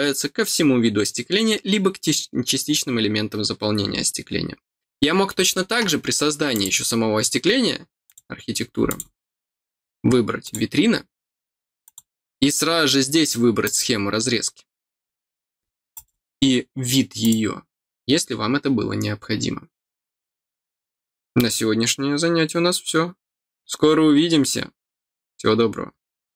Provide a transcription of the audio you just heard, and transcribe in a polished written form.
ко всему виду остекления, либо к частичным элементам заполнения остекления. Я мог точно так же при создании еще самого остекления, архитектура, выбрать витрина и сразу же здесь выбрать схему разрезки и вид ее, если вам это было необходимо. На сегодняшнее занятие у нас все. Скоро увидимся. Всего доброго.